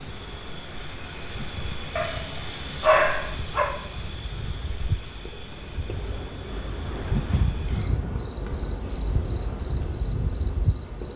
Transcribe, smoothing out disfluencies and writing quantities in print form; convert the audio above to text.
(no speech)